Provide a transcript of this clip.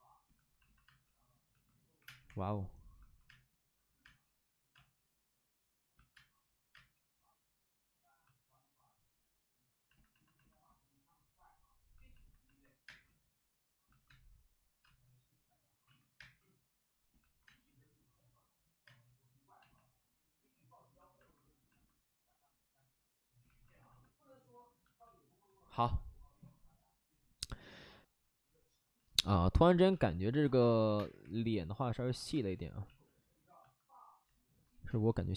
Wow.好。突然之间感觉这个脸的话稍微细了一点啊，是我感觉